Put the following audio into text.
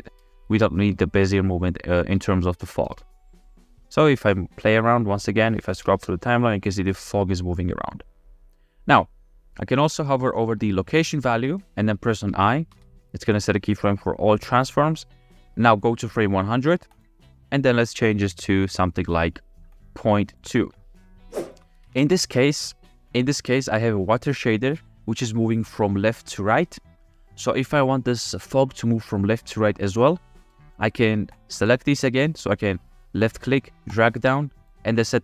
we don't need the Bezier movement in terms of the fog. So if I play around once again, if I scrub through the timeline, you can see the fog is moving around. Now, I can also hover over the location value and then press on I. It's going to set a keyframe for all transforms. Now go to frame 100 and then let's change this to something like 0.2. In this case, I have a water shader which is moving from left to right. So if I want this fog to move from left to right as well, I can select these again. So I can left click, drag down, and then set